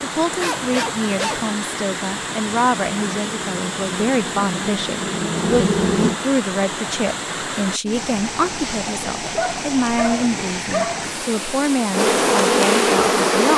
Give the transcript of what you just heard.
The Fultons lived near the Conestoga, and Robert and his younger brothers were very fond of fishing. Willie grew the red for Chip, and she again occupied herself, admiring and gazing, till the poor man, like Danny Dog, was